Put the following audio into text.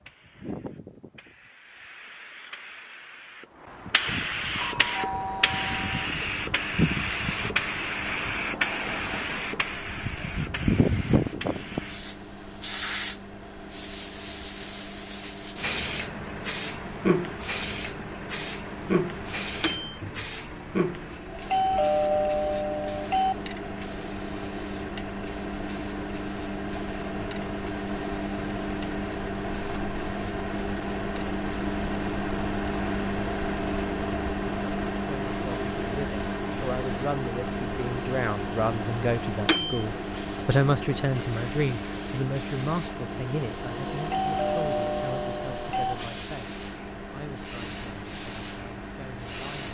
So I would run the risk of being drowned rather than go to that school. But I must return to my dream, for the most remarkable thing in it I have not yet told you how it was held together by fate. I was trying to understand how the frame of mind